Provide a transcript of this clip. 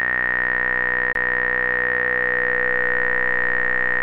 (no speech)